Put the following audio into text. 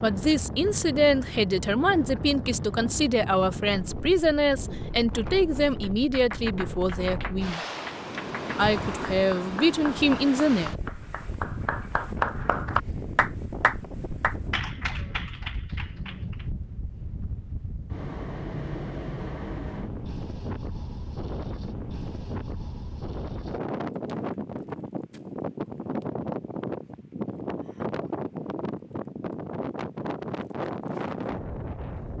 But this incident had determined the Pinkies to consider our friends prisoners and to take them immediately before their queen. I could have beaten him in the neck.